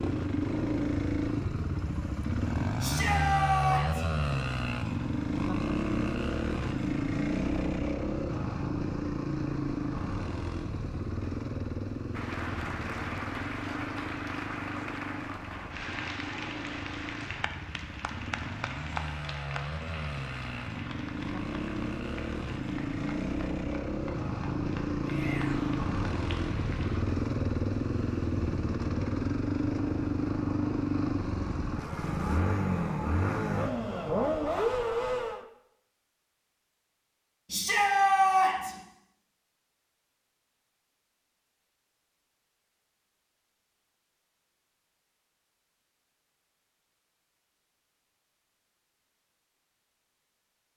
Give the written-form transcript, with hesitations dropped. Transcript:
(no speech)